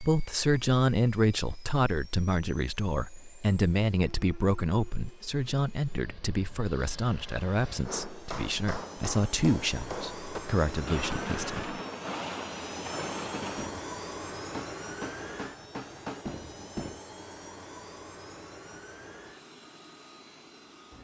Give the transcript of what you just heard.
Both Sir John and Rachel tottered to Marjorie's door, and demanding it to be broken open, Sir John entered to be further astonished at her absence. "To be sure, I saw 2 shadows," corrected Lucian hastily.